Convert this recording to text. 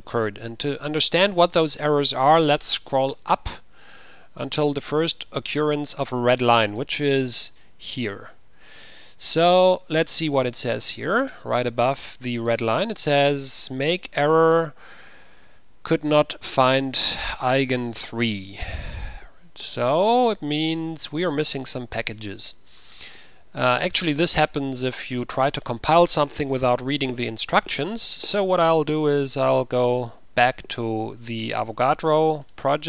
occurred. And to understand what those errors are, let's scroll up until the first occurrence of a red line, which is here. So let's see what it says here, right above the red line. It says make error could not find eigen 3. So it means we are missing some packages. Actually, this happens if you try to compile something without reading the instructions. So what I'll do is I'll go back to the Avogadro project.